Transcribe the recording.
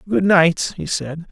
"Good night," he said.